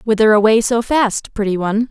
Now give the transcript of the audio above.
Whither away so fast, pretty one?